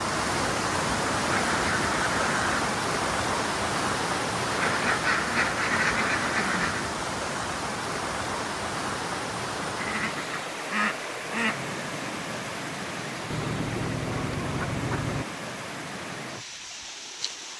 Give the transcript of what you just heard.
(no speech)